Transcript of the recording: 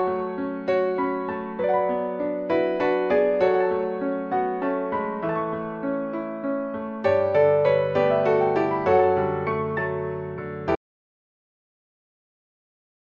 (no speech)